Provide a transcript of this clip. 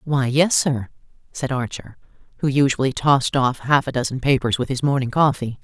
"Why, yes, sir," said Archer, who usually tossed off half a dozen papers with his morning coffee.